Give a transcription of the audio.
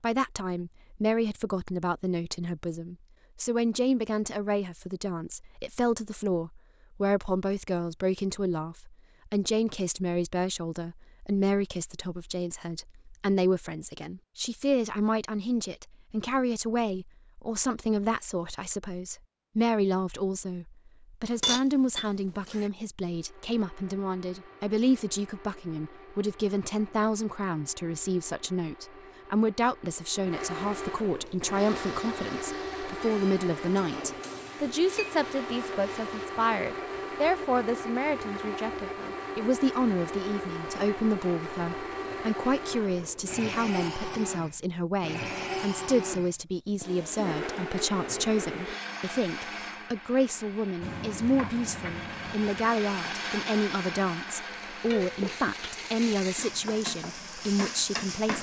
By that time, Mary had forgotten about the note in her bosom, so when Jane began to array her for the dance, it fell to the floor, whereupon both girls broke into a laugh, and Jane kissed Mary's bare shoulder, and Mary kissed the top of Jane's head, and they were friends again. She feared I might unhinge it and carry it away, or something of that sort, I suppose. Mary laughed also, but as Brandon was handing Buckingham his blade, came up and demanded, I believe the Duke of Buckingham would have given 10,000 crowns to receive such a note, and would doubtless have shown it to half the court in triumphant confidence before the middle of the night. The Jews accepted these books as inspired, therefore the Samaritans rejected them. It was the honour of the evening to open the ball with her, and quite curious to see how men put themselves in her way, and stood so as to be easily observed and perchance chosen. I think a graceful woman is more beautiful in La Galliard than any other dance, or in fact any other situation in which she can place